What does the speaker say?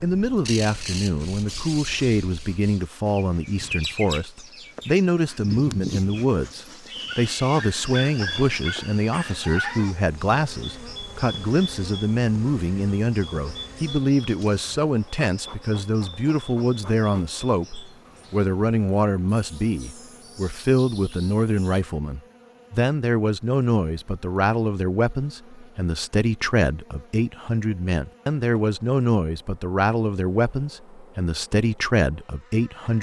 In the middle of the afternoon, when the cool shade was beginning to fall on the eastern forest, they noticed a movement in the woods. They saw the swaying of bushes, and the officers, who had glasses, caught glimpses of the men moving in the undergrowth. He believed it was so intense because those beautiful woods there on the slope, where the running water must be, were filled with the Northern riflemen. Then there was no noise but the rattle of their weapons and the steady tread of 800 men. And there was no noise but the rattle of their weapons and the steady tread of 800